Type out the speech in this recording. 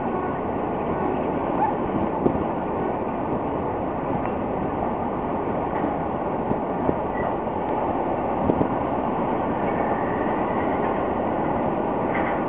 (no speech)